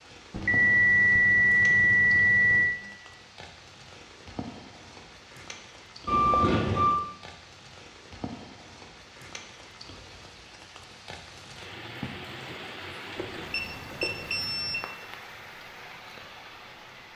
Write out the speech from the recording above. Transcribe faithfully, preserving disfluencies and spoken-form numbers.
(no speech)